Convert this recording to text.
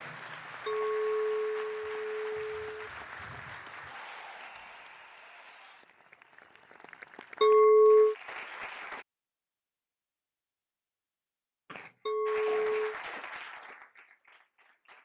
(no speech)